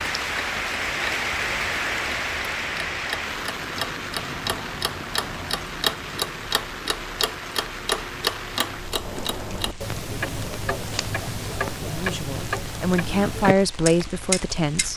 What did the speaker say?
And when campfires blazed before the tents,